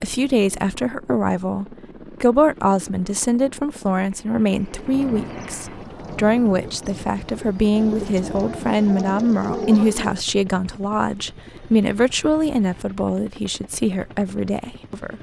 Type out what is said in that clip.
A few days after her arrival, Gilbert Osmond descended from Florence and remained 3 weeks, during which the fact of her being with his old friend Madame Merle, in whose house she had gone to lodge, made it virtually inevitable that he should see her every day.